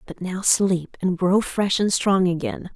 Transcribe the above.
but now sleep and grow fresh and strong again.